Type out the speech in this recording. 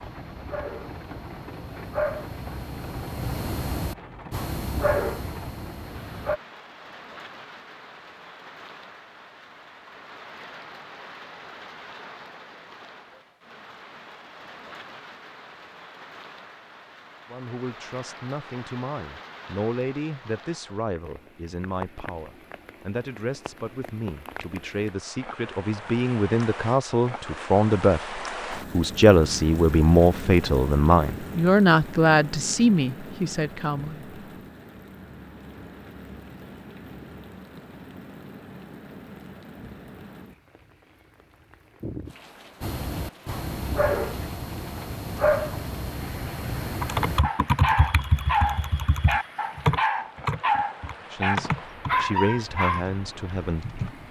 One who will trust nothing to mine. Know, lady, that this rival is in my power, and that it rests but with me to betray the secret of his being within the castle to Front de Bœuf, whose jealousy will be more fatal than mine. You're not glad to see me, he said calmly. She raised her hands to heaven,